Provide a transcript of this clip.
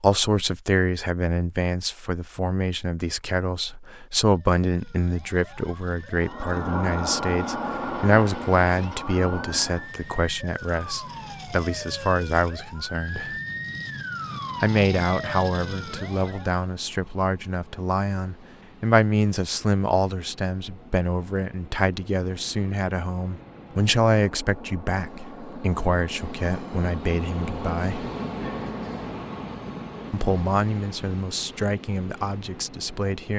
All sorts of theories have been advanced for the formation of these kettles, so abundant in the drift over a great part of the United States, and I was glad to be able to set the question at rest, at least as far as I was concerned. I made out, however, to level down a strip large enough to lie on, and by means of slim alder stems bent over it and tied together soon had a home. "When shall I expect you back?" inquired Choquette when I bade him goodbye. Pole monuments are the most striking of the objects displayed here